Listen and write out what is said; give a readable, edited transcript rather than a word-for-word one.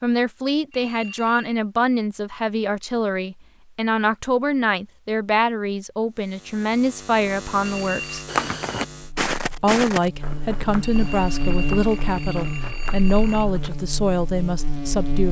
From their fleet they had drawn an abundance of heavy artillery, and on October 9th their batteries opened a tremendous fire upon the works. All alike had come to Nebraska with little capital and no knowledge of the soil they must subdue.